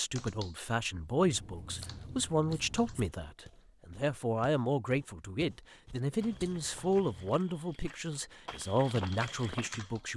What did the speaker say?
stupid old-fashioned boys' books was one which taught me that, and therefore I am more grateful to it than if it had been as full of wonderful pictures as all the natural history books